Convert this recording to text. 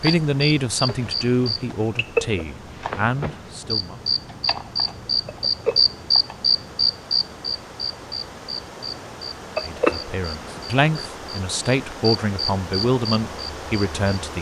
Feeling the need of something to do, he ordered tea, and still more. Made his appearance. At length, in a state bordering upon bewilderment, he returned to the